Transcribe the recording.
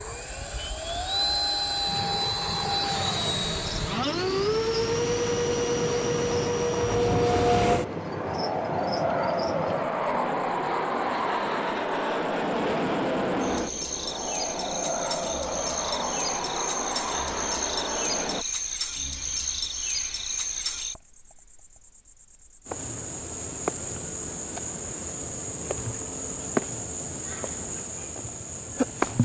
(no speech)